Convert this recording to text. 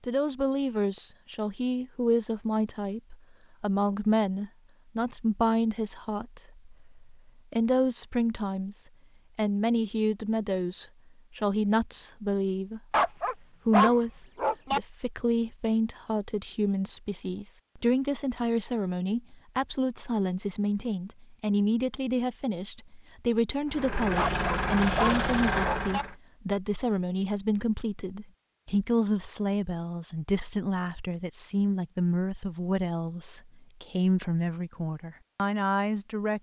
To those believers shall he who is of my type among men not bind his heart. In those springtimes and many-hued meadows shall he not believe, who knoweth the fickly faint-hearted human species. During this entire ceremony, absolute silence is maintained, and immediately they have finished, they return to the palace and inform Her Majesty that the ceremony has been completed. Tinkles of sleigh bells and distant laughter that seemed like the mirth of wood elves came from every quarter. Mine eyes direct